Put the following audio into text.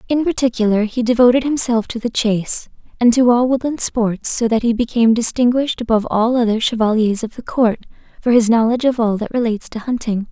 In particular, he devoted himself to the chase and to all woodland sports, so that he became distinguished above all other chevaliers of the court for his knowledge of all that relates to hunting.